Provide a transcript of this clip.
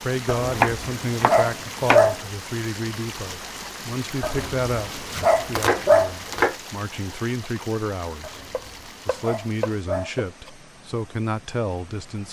Pray God he has something of a track to follow to the 3-degree depot. Once we pick that up, we are marching 3 3/4 hours. The sledge meter is unshipped, so cannot tell distance